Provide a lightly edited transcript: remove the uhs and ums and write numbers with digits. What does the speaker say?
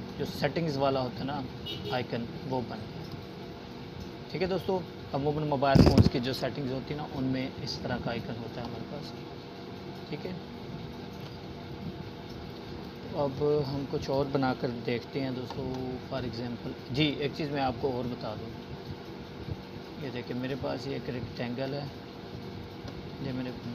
जो सेटिंग्स वाला होता है ना आइकन, वो बन गया। ठीक है दोस्तों, अमूमन मोबाइल फ़ोन्स की जो सेटिंग्स होती है ना उनमें इस तरह का आइकन होता है हमारे पास। ठीक है, अब हम कुछ और बनाकर देखते हैं दोस्तों। फॉर एग्ज़ाम्पल जी एक चीज़ मैं आपको और बता दूँ, ये देखिए मेरे पास ये एक रेक्टेंगल है, ये मैंने